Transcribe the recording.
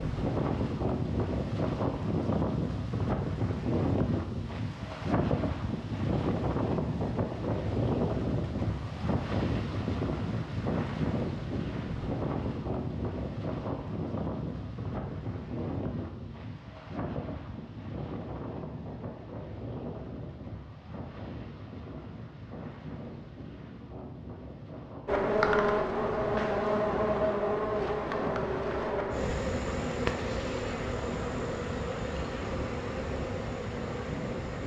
(no speech)